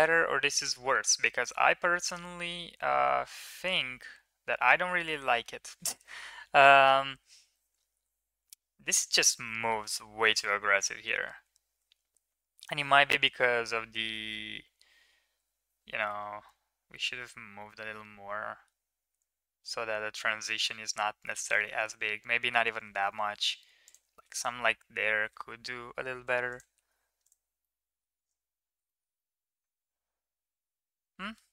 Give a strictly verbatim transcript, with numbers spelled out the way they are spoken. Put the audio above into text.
better or this is worse, because I personally uh, think that I don't really like it. um, this just moves way too aggressive here. And it might be because of the, you know, we should have moved a little more so that the transition is not necessarily as big. Maybe not even that much. Like some like there could do a little better. Hmm?